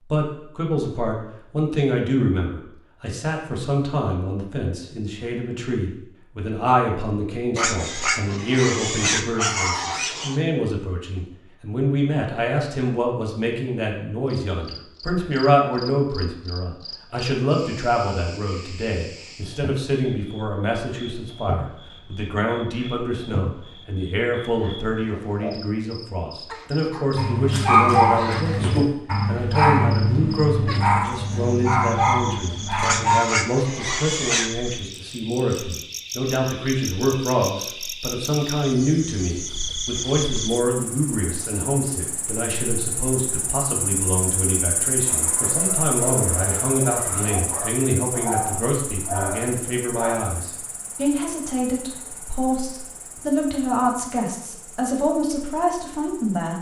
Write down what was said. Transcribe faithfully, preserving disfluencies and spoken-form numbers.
But, quibbles apart, one thing I do remember. I sat for some time on the fence in the shade of a tree, with an eye upon the cane stalk and an ear open to bird voices. A man was approaching, and when we met, I asked him what was making that noise yonder. Prince Murat or no Prince Murat, I should love to travel that road today, instead of sitting before a Massachusetts fire, with the ground deep under snow, and the air full of thirty or forty degrees of frost. Then, of course, he wished to know what I was looking for, and I told him about a blue grosbeak just blown into that pine tree, and I was most especially anxious to see more of him. No doubt the creatures were frogs, but of some kind new to me, with voices more lugubrious and homesick than I should have supposed could possibly belong to any Bactrian. For some time longer I hung about the lane, vainly hoping that the grosbeak would again favor my eyes. Jane hesitated, paused, then looked at her aunt's guests, as if almost surprised to find them there.